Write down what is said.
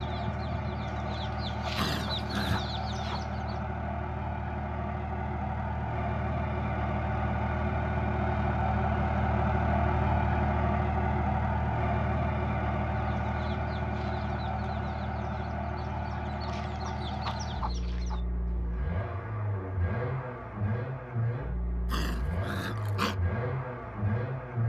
(no speech)